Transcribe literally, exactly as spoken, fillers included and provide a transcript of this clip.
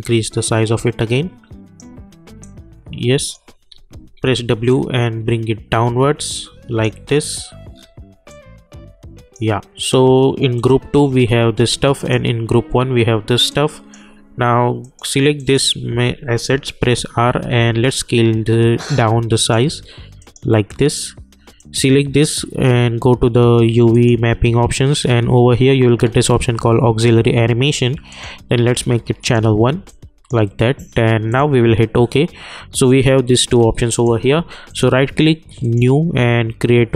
increase the size of it again. Yes, press W and bring it downwards like this. Yeah, so in group two we have this stuff, and in group one we have this stuff. Now select this assets, press R, and let's scale the, down the size like this. Select this and go to the U V mapping options, and over here you will get this option called auxiliary animation. Then let's make it channel one like that, and now we will hit OK. So we have these two options over here. So right click, new, and create